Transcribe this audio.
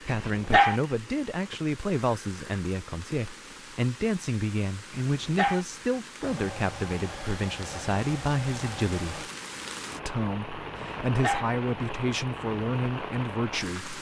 Catherine Petronova did actually play valses and the Éconcier, and dancing began, in which Nicholas still further captivated the provincial society by his agility. Tom, and his high reputation for learning and virtue,